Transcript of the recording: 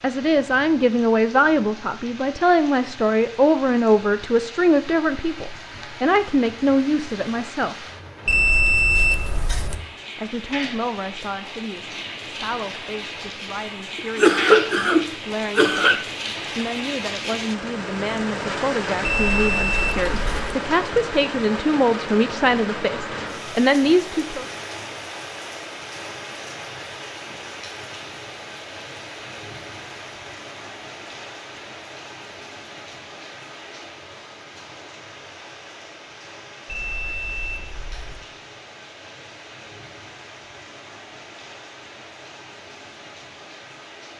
As it is, I'm giving away valuable copy by telling my story over and over to a string of different people, and I can make no use of it myself. As we turned him over, I saw a hideous, sallow face with writhing fury glaring at us, and I knew that it was indeed the man with the photograph whom we had secured. The cast was taken in 2 molds from each side of the face, and then these 2